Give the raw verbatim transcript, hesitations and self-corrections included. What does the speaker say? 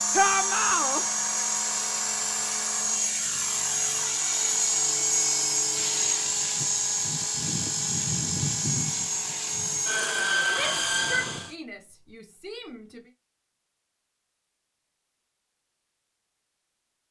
Come on! Mister Enos, you seem to be...